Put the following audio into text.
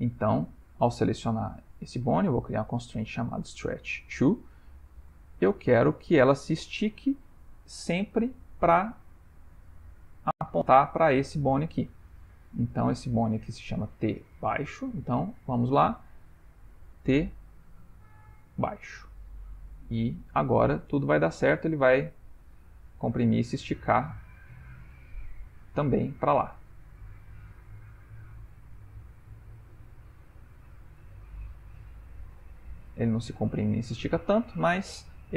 Então, ao selecionar esse bone, eu vou criar um constraint chamado stretch2. Eu quero que ela se estique sempre para apontar para esse bone aqui. Então, esse bone aqui se chama T baixo. Então, vamos lá. T baixo. E agora tudo vai dar certo, ele vai comprimir e se esticar também para lá. Ele não se comprime nem se estica tanto, mas